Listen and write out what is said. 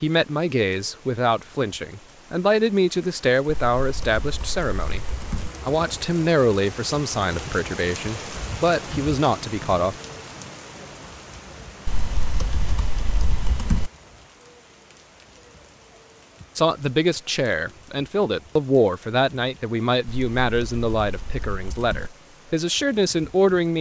He met my gaze without flinching, and lighted me to the stair with our established ceremony. I watched him narrowly for some sign of perturbation, but he was not to be caught off. Sought the biggest chair, and filled it of war for that night that we might view matters in the light of Pickering's letter. His assuredness in ordering me